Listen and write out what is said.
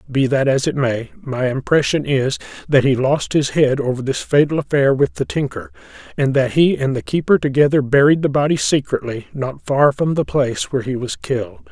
Be that as it may, my impression is that he lost his head over this fatal affair with the tinker, and that he and the keeper together buried the body secretly, not far from the place where he was killed.